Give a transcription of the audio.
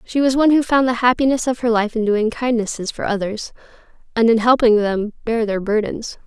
She was one who found the happiness of her life in doing kindnesses for others, and in helping them bear their burdens.